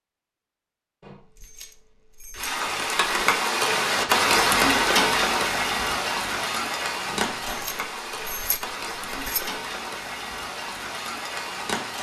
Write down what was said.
(no speech)